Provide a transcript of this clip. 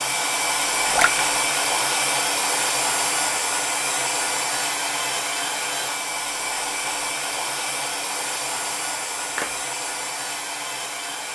(no speech)